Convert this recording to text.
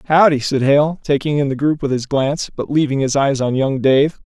"Howdy," said Hale, taking in the group with his glance, but leaving his eyes on young Dave.